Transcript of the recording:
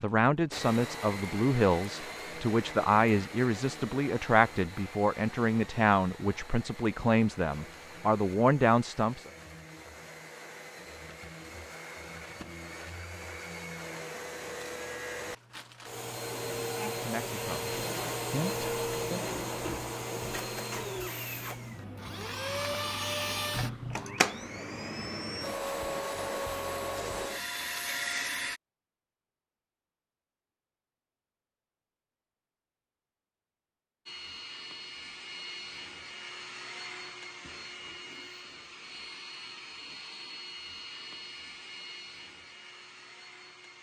the rounded summits of the Blue Hills, to which the eye is irresistibly attracted before entering the town which principally claims them, are the worn-down stumps of Mexico.